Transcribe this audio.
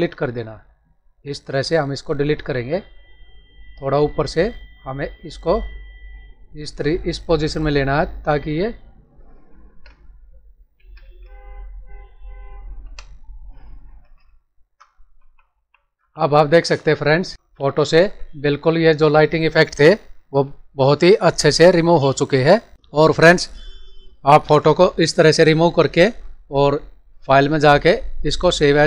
Delete कर देना। इस तरह से हम इसको डिलीट करेंगे। थोड़ा ऊपर से हमें इसको इस पोजीशन में लेना है ताकि ये अब आप देख सकते हैं फ्रेंड्स, फोटो से बिल्कुल ये जो लाइटिंग इफेक्ट थे वो बहुत ही अच्छे से रिमूव हो चुके हैं। और फ्रेंड्स आप फोटो को इस तरह से रिमूव करके और फाइल में जाके इसको सेव